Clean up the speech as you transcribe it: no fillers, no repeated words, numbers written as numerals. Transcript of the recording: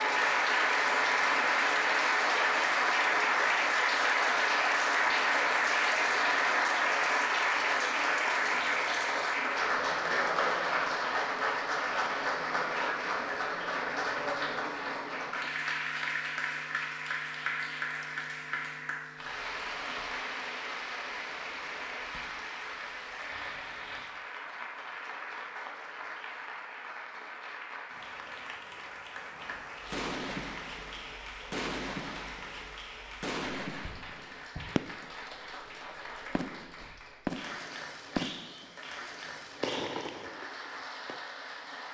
(no speech)